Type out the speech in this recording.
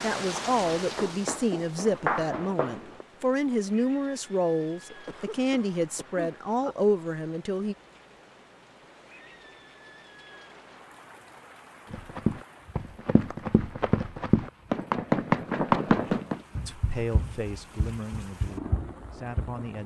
That was all that could be seen of Zip at that moment, for in his numerous rolls, the candy had spread all over him until he... Its pale face glimmering in the blue, sat upon the edge